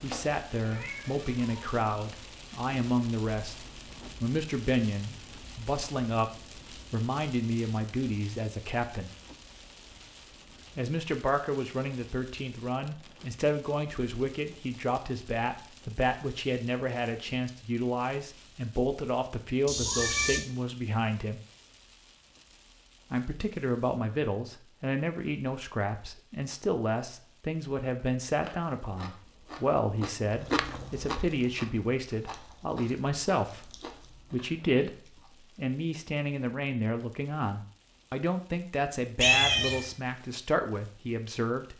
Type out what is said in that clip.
We sat there, moping in a crowd, I among the rest, when Mr. Benyon, bustling up, reminded me of my duties as a captain. As Mr. Barker was running the 13th run, instead of going to his wicket, he dropped his bat, the bat which he had never had a chance to utilize, and bolted off the field as though Satan was behind him. I'm particular about my victuals, and I never eat no scraps, and still less things would have been sat down upon. Well, he said, it's a pity it should be wasted. I'll eat it myself. Which he did, and me standing in the rain there looking on. I don't think that's a bad little smack to start with, he observed,